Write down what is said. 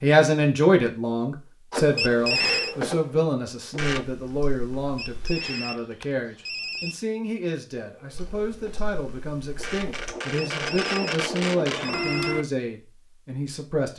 "He hasn't enjoyed it long," said Beryl, with so villainous a sneer that the lawyer longed to pitch him out of the carriage. "And seeing he is dead, I suppose the title becomes extinct." But his habitual dissimulation came to his aid, and he suppressed